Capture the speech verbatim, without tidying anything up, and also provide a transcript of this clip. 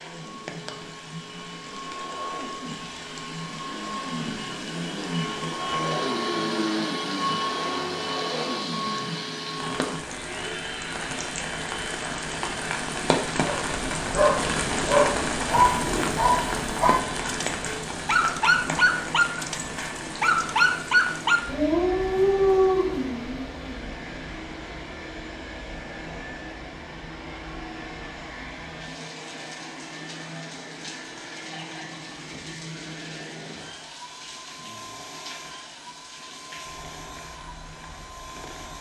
(no speech)